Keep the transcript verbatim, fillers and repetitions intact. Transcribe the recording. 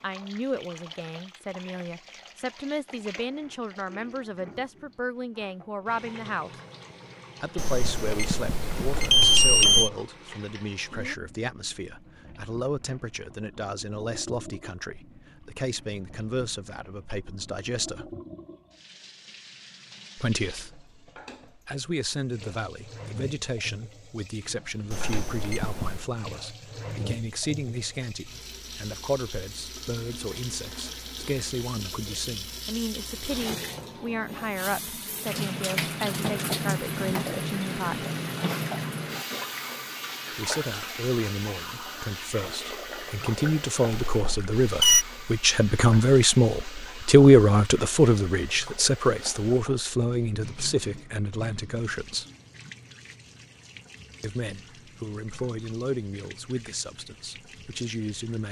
I knew it was a gang, said Amelia. Septimus, these abandoned children are members of a desperate burgling gang who are robbing the house. At the place where we slept, water necessarily boiled from the diminished pressure of the atmosphere at a lower temperature than it does in a less lofty country, the case being the converse of that of a Papin's digester. twentieth. As we ascended the valley, the vegetation, with the exception of a few pretty alpine flowers, became exceedingly scanty, and of quadrupeds, birds or insects, scarcely one could be seen. I mean, it's a pity we aren't higher up, said Ambrose, as he makes the carpet grazed the chimney pot. We set out early in the morning, twenty-first, and continued to follow the course of the river, which had become very small, till we arrived at the foot of the ridge that separates the waters flowing into the Pacific and Atlantic Oceans. Of men who were employed in loading mules with this substance, which is used in the